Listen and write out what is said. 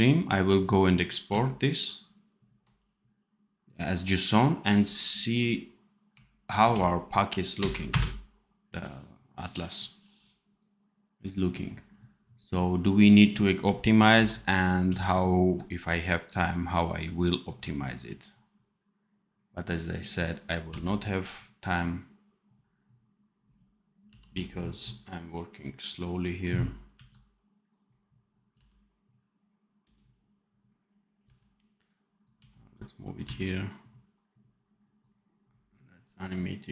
I will go and export this as JSON and see how our pack is looking. The Atlas is looking. So do we need to optimize, and how, if I have time, how I will optimize it. But as I said, I will not have time because I'm working slowly here. Let's move it here. Let's animate it.